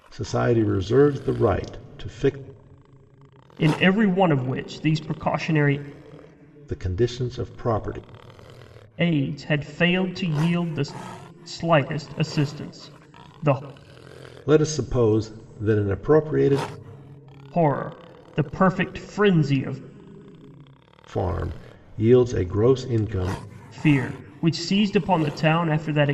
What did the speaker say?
Society reserves the right to fix in every one of which these precautionary the conditions of property aids had failed to yield the slightest assistance. Let us suppose that an appropriated horror, the perfect frenzy of farm, yields a gross income fear, which seized upon the town after that